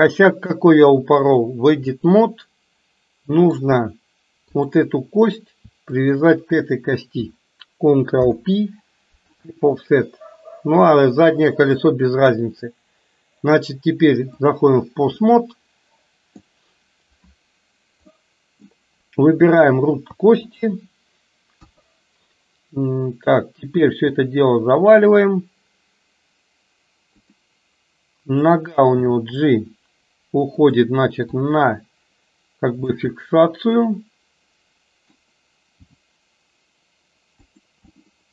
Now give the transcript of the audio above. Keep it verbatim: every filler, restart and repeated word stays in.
Косяк какой я упорол в Edit Mode. Нужно вот эту кость привязать к этой кости. Контрол-P, Offset. Ну а заднее колесо без разницы. Значит, теперь заходим в Post Mode. Выбираем root кости. Так, теперь все это дело заваливаем. Нога у него G уходит, значит, на как бы фиксацию.